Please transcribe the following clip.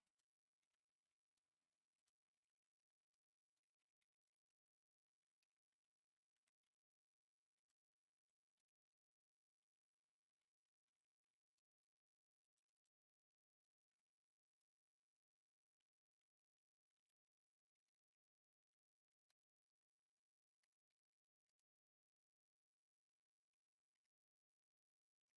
(no speech)